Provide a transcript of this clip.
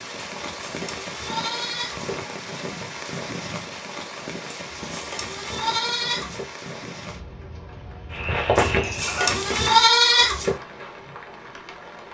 (no speech)